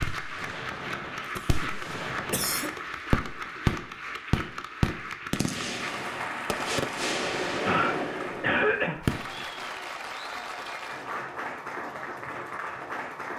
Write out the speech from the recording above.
(no speech)